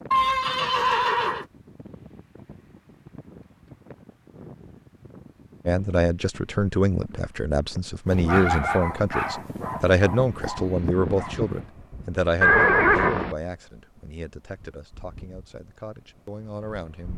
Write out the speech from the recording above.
And that I had just returned to England after an absence of many years in foreign countries, that I had known Crystal when we were both children, and that I had met him by accident when he had detected us talking outside the cottage, going on around him